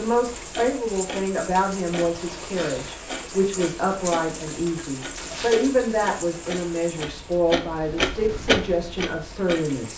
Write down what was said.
The most favorable thing about him was his carriage, which was upright and easy, but even that was in a measure spoiled by a distinct suggestion of surliness.